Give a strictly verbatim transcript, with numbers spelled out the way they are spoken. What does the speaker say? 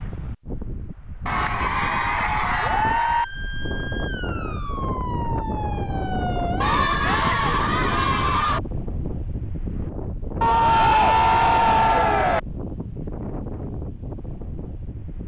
(no speech)